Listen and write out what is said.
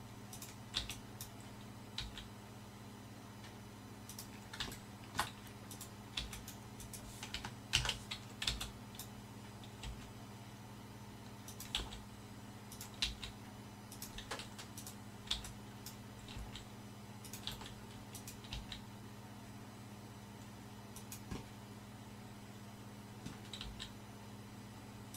(no speech)